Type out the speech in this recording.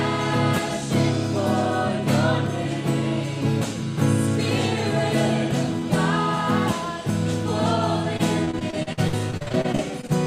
(no speech)